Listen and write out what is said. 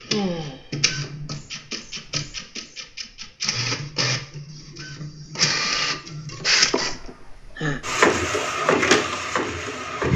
(no speech)